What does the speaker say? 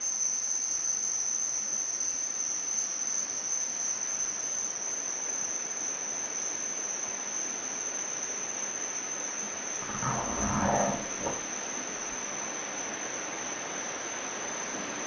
(no speech)